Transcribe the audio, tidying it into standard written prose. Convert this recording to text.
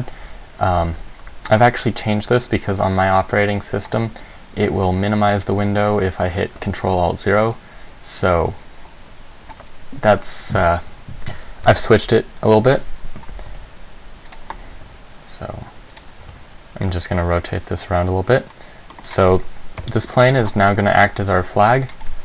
I've actually changed this because on my operating system it will minimize the window if I hit Control-Alt-0, so that's I've switched it a little bit. So I'm just going to rotate this around a little bit. So this plane is now going to act as our flag.